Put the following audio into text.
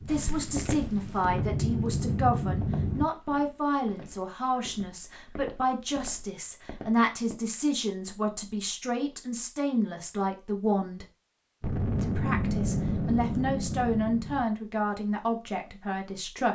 This was to signify that he was to govern, not by violence or harshness, but by justice, and that his decisions were to be straight and stainless like the wand. To practise, and left no stone unturned regarding the object of her distrust.